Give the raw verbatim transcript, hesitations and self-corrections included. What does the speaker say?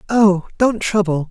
Oh, don't trouble.